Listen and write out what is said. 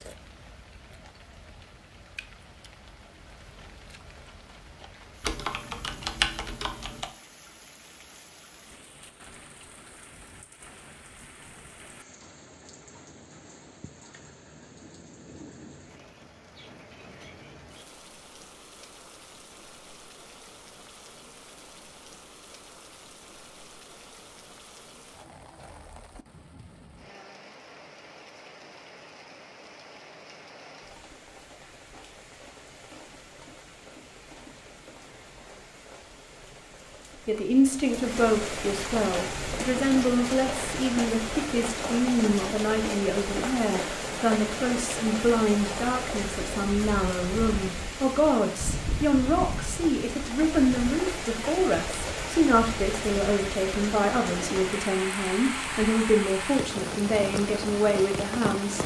Yet the instinct of both was well. It resembles less even the thickest gloom of a night in the open air than the close and blind darkness of some narrow room. Oh gods! Yon rock, see, it had riven the roof before us. Soon after this they were overtaken by others who had returned home, and who had been more fortunate than they in getting away with their hounds.